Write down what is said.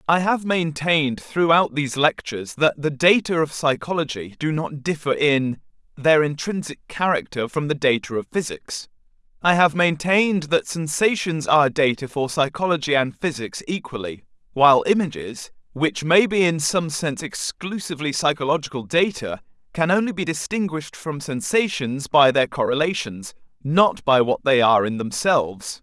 I have maintained throughout these lectures that the data of psychology do not differ in their intrinsic character from the data of physics. I have maintained that sensations are data for psychology and physics equally, while images, which may be in some sense exclusively psychological data, can only be distinguished from sensations by their correlations, not by what they are in themselves.